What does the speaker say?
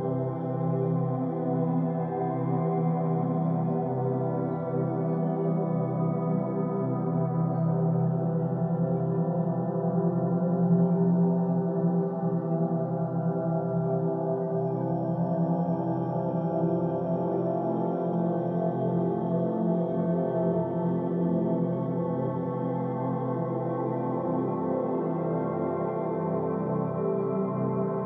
(no speech)